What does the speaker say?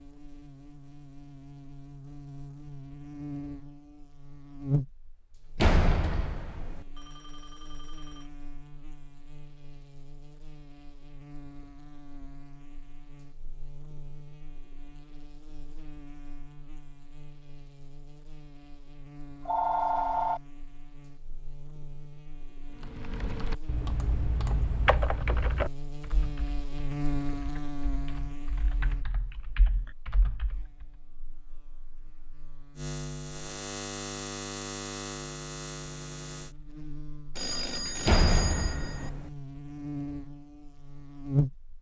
(no speech)